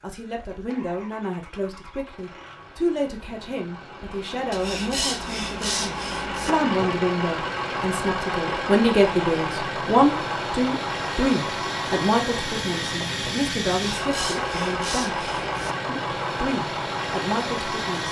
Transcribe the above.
as he leapt out the window. Nana had closed it quickly, too late to catch him, but the shadow had not had time to get him. Slammed on the window and snapped it off. Wendy gave the words 1, 2, 3 at Michael's frequency, but Mr. Darwin slipped it and made it back. 3 at Michael's frequency.